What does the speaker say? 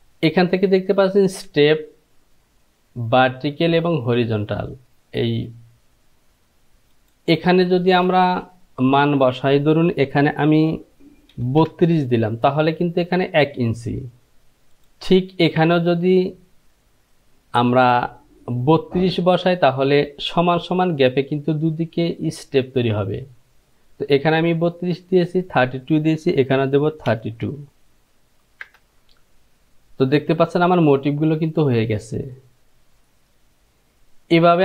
এখান থেকে দেখতে পাচ্ছেন স্টেপ, ভার্টিক্যাল এবং হরিজন্টাল। এখানে যদি আমরা মান বসাই, ধরুন এখানে আমি 32 দিলাম, তাহলে কিন্তু এখানে 1 ইঞ্চি। ঠিক এখানেও যদি আমরা 32 বসাই, তাহলে সমান সমান গ্যাপে কিন্তু দুদিকে স্টেপ তৈরি হবে। তো এখানে আমি 32 দিয়েছি, 32 দিয়েছি, এখানে দেব 32। তো দেখতে পাচ্ছেন আমার মোটিভগুলো কিন্তু হয়ে গেছে। এভাবে